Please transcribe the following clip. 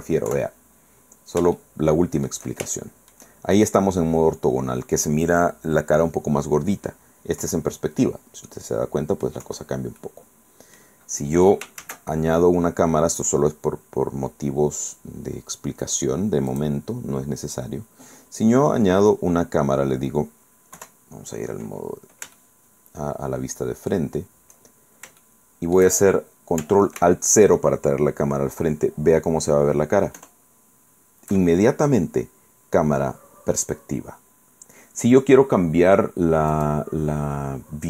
refiero, vea. Solo la última explicación. Ahí estamos en modo ortogonal, que se mira la cara un poco más gordita. Este es en perspectiva. Si usted se da cuenta, pues la cosa cambia un poco. Si yo añado una cámara, esto solo es por motivos de explicación, de momento, no es necesario. Si yo añado una cámara, le digo, vamos a ir al modo a la vista de frente, y voy a hacer control alt 0 para traer la cámara al frente. Vea cómo se va a ver la cara. Inmediatamente, cámara perspectiva. Si yo quiero cambiar la